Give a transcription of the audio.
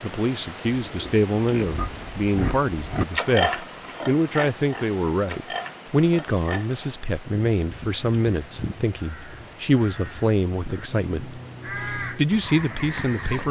The police accused the stablemen of being parties to the theft, in which I think they were right. When he had gone, Mrs. Pett remained for some minutes thinking. She was aflame with excitement. "Did you see the piece in the paper